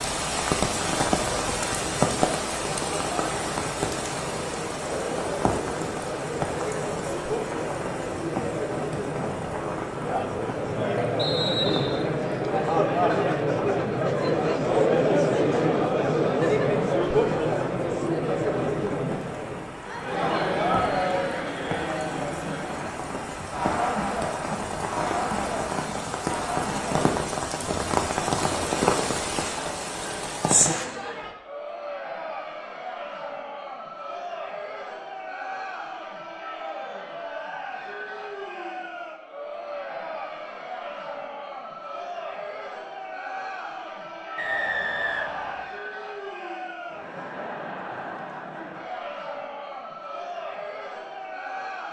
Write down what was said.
(no speech)